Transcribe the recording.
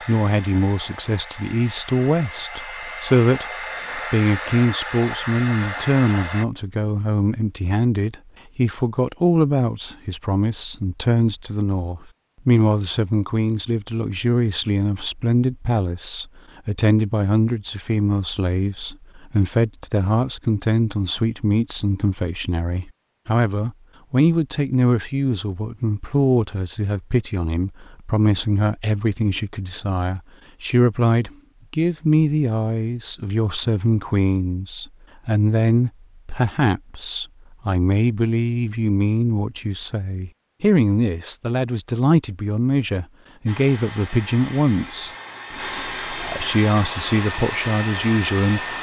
nor had he more success to the east or west, so that, being a keen sportsman and determined not to go home empty-handed, he forgot all about his promise and turned to the north. Meanwhile the 7 queens lived luxuriously in a splendid palace, attended by hundreds of female slaves, and fed to their heart's content on sweetmeats and confectionery. However, when he would take no refusal but implored her to have pity on him, promising her everything she could desire, she replied, "Give me the eyes of your 7 queens, and then, perhaps, I may believe you mean what you say." Hearing this, the lad was delighted beyond measure, and gave up the pigeon at once. She asked to see the potsherd as usual, and